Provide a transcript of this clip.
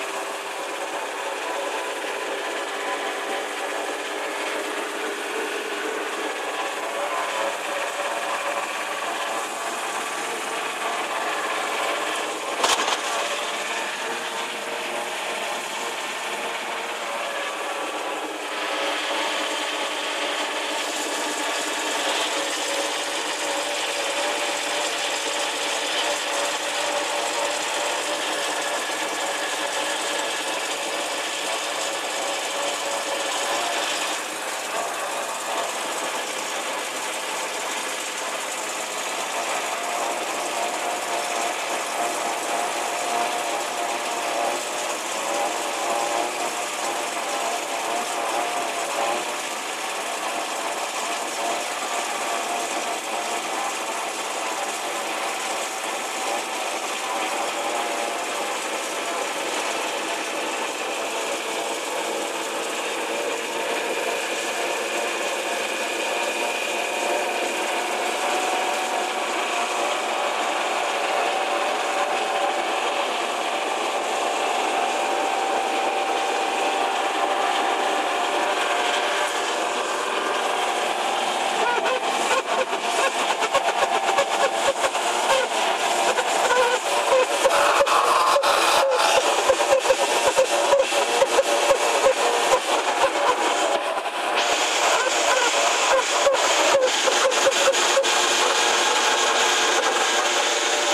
(no speech)